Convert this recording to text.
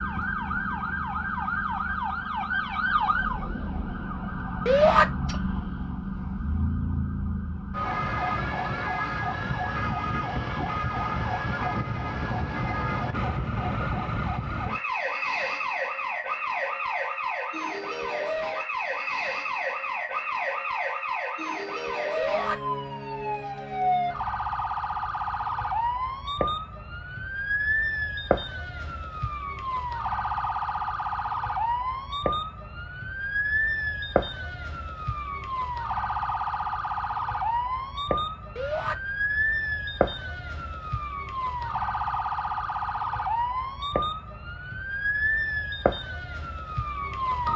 What?